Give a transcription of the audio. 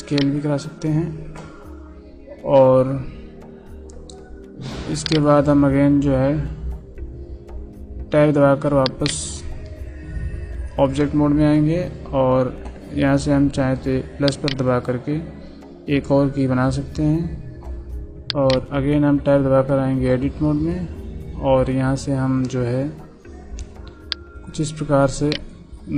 Scale भी करा सकते हैं। और इसके बाद हम अगेन जो है टैब दबाकर वापस ऑब्जेक्ट मोड में आएंगे और यहाँ से हम चाहे तो प्लस पर दबा करके एक और की बना सकते हैं। और अगेन हम टैब दबाकर आएंगे एडिट मोड में और यहाँ से हम जो है कुछ इस प्रकार से